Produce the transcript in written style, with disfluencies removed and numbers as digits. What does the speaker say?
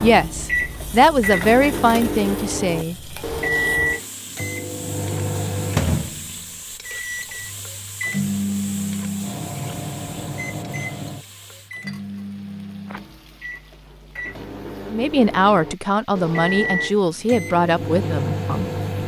Yes, that was a very fine thing to say. Maybe an hour to count all the money and jewels he had brought up with him.